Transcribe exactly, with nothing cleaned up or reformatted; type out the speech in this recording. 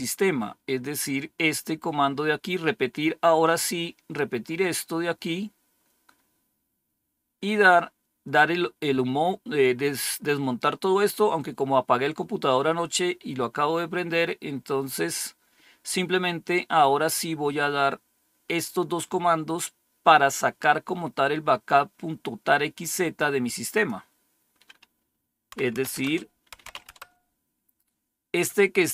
sistema, es decir, este comando de aquí, repetir, ahora sí, repetir esto de aquí y dar, dar el, el humo, eh, des, desmontar todo esto, aunque como apagué el computador anoche y lo acabo de prender, entonces simplemente ahora sí voy a dar estos dos comandos para sacar como tal el backup.tarxz de mi sistema. Es decir, este que